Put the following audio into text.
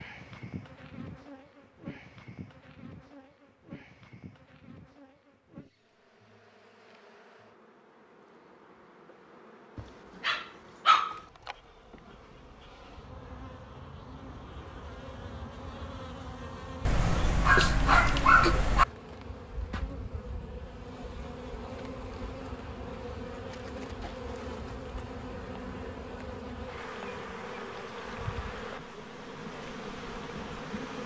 (no speech)